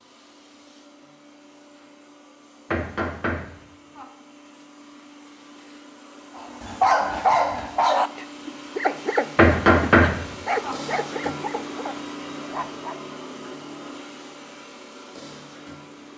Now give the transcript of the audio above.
(no speech)